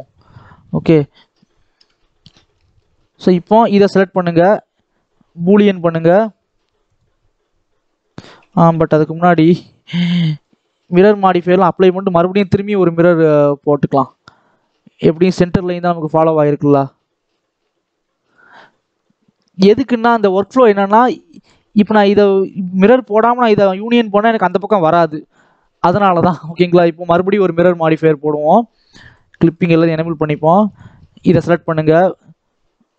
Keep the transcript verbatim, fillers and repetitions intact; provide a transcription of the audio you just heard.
Okay, so இப்போ இதை select பண்ணுங்க, பூலியன் பண்ணுங்க. ஆ பட் அதுக்கு முன்னாடி மிரர் மாடிஃபையர்லாம் அப்ளை பண்ணிட்டு மறுபடியும் திரும்பி ஒரு மிரர் போட்டுக்கலாம். எப்படியும் சென்டர் லைன் தான் நமக்கு ஃபாலோ ஆகிருக்குல்ல. எதுக்குன்னா அந்த ஒர்க் ஃப்ளோ என்னன்னா, இப்போ நான் இதை மிரர் போடாமல் நான் இதை யூனியன் போனால் எனக்கு அந்த பக்கம் வராது, அதனால தான். ஓகேங்களா, இப்போ மறுபடியும் ஒரு மிரர் மாடிஃபையர் போடுவோம். கிளிப்பிங் எல்லாம் எனேபிள் பண்ணிப்போம். இதை செலக்ட் பண்ணுங்கள்,